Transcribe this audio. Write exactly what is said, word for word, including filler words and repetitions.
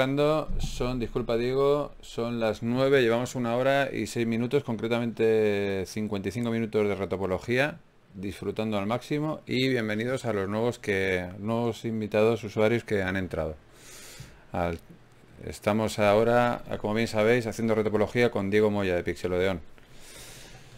Son, disculpa Diego, son las nueve, llevamos una hora y seis minutos, concretamente cincuenta y cinco minutos de retopología, disfrutando al máximo, y bienvenidos a los nuevos que nuevos invitados usuarios que han entrado. Al, estamos ahora, como bien sabéis, haciendo retopología con Diego Moya de Pixelodeon.